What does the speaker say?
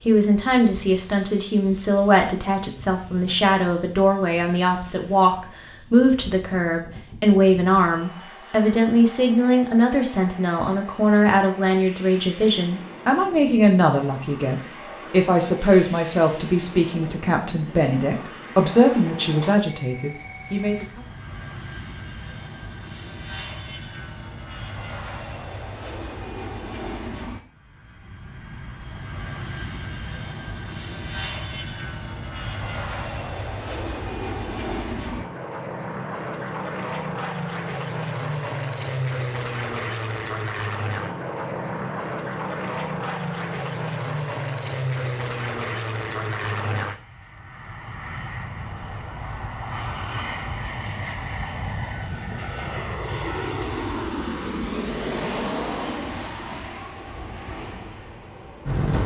He was in time to see a stunted human silhouette detach itself from the shadow of a doorway on the opposite walk, move to the curb, and wave an arm, evidently signaling another sentinel on a corner out of Lanyard's range of vision. Am I making another lucky guess, if I suppose myself to be speaking to Captain Benedek? Observing that she was agitated, he made the cover.